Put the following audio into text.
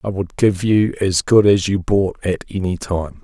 I would give you as good as you bought at any time.